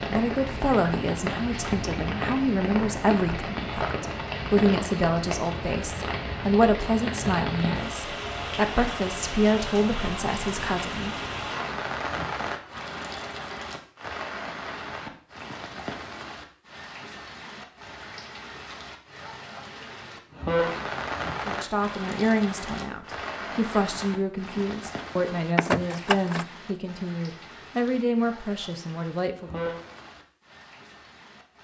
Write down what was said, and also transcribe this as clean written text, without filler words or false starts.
And a good fellow he is, and how attentive, and how he remembers everything," he thought, looking at Savélich's old face. "And what a pleasant smile he has!" At breakfast Pierre told the Princess, his cousin, switched off and her earrings torn out. He flushed and grew confused. "Fortnight as it has been," he continued, "every day more precious and more delightful.